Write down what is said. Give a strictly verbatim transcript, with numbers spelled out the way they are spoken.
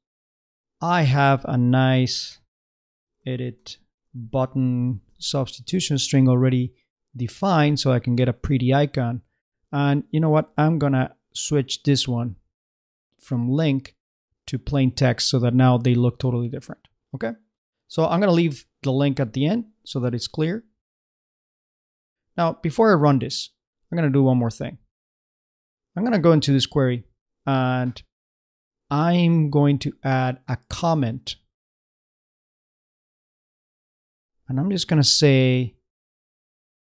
I have a nice edit button substitution string already defined, so I can get a pretty icon. And you know what? I'm gonna switch this one from link to plain text so that now they look totally different. Okay, so I'm gonna leave the link at the end so that it's clear. Now, before I run this, I'm gonna do one more thing. I'm gonna go into this query and I'm going to add a comment. And I'm just gonna say